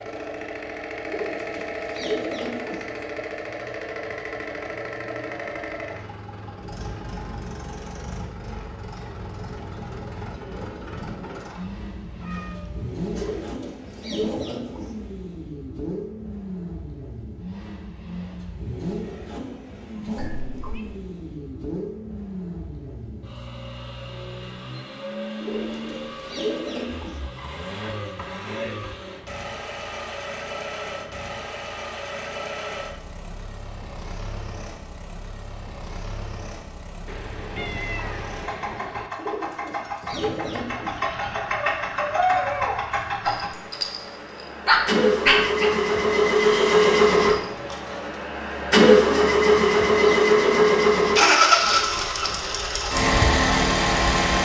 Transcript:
(no speech)